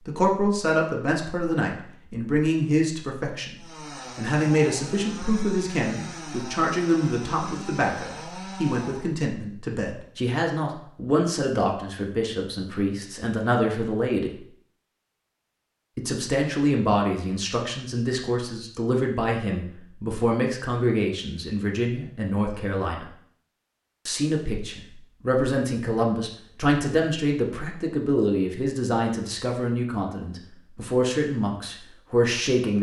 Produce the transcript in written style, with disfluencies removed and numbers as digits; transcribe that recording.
The corporal sat up the best part of the night in bringing his to perfection, and having made a sufficient proof of his cannon, with charging them to the top with tobacco, he went with contentment to bed. She has not one set of doctrines for bishops and priests, and another for the laity. It substantially embodies the instructions and discourses delivered by him before mixed congregations in Virginia and North Carolina. I've seen a picture representing Columbus trying to demonstrate the practicability of his design to discover a new continent before certain monks who are shaking